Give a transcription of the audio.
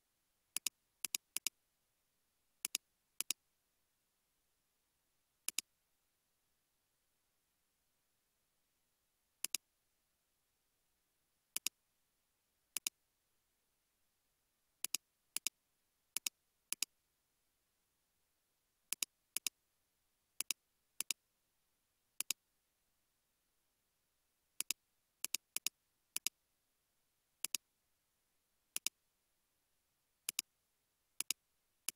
(no speech)